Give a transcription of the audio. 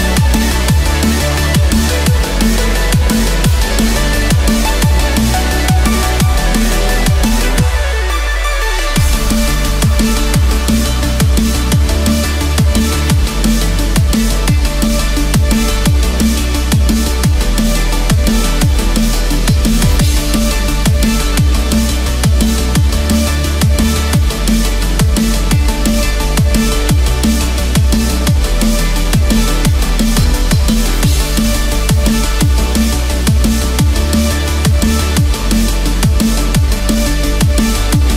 (no speech)